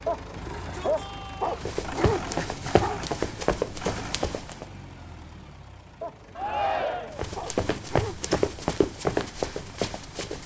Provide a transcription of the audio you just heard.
(no speech)